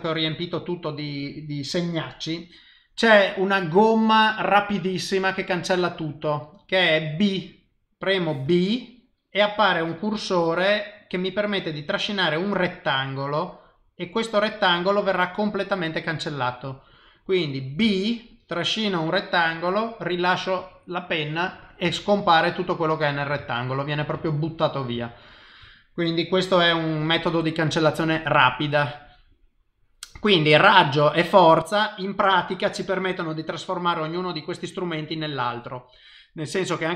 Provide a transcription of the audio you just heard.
che ho riempito tutto di segnacci, c'è una gomma rapidissima che cancella tutto, che è B. Premo B e appare un cursore che mi permette di trascinare un rettangolo e questo rettangolo verrà completamente cancellato. Quindi B, trascino un rettangolo, rilascio la penna e scompare tutto quello che è nel rettangolo, viene proprio buttato via. Quindi questo è un metodo di cancellazione rapida. Quindi raggio e forza in pratica ci permettono di trasformare ognuno di questi strumenti nell'altro, nel senso che